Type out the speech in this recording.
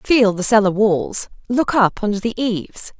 Feel the cellar walls. Look up under the eaves.